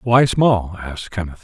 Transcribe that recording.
"Why small?" asked Kenneth.